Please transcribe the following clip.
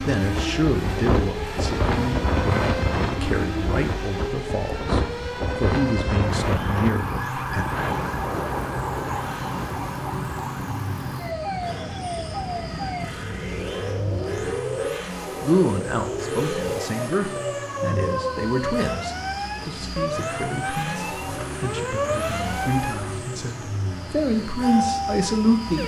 Then it surely did look as if he would be carried right over the falls, for he was being stuck near them at the moment. Lulu and Alice both had the same birthday. That is, they were twins. Just squeezed the fairy prince. Then she looked at him 3 times and said, "Fairy prince, I salute thee."